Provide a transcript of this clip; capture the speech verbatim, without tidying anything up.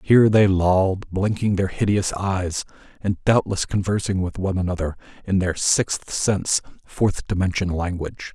Here they lolled, blinking their hideous eyes, and doubtless conversing with one another in their sixth sense, fourth dimension language.